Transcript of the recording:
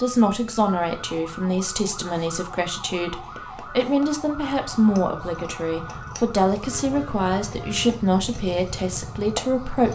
does not exonerate you from these testimonies of gratitude. It renders them perhaps more obligatory, for delicacy requires that you should not appear tacitly to reproach